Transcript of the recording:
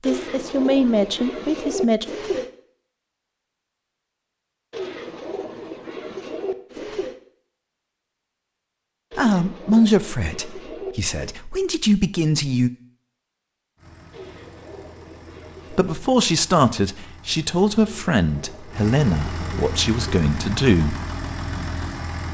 This, as you may imagine, with his magic. Monsieur Fred, he said, when did you begin to use... But before she started, she told her friend, Helena, what she was going to do.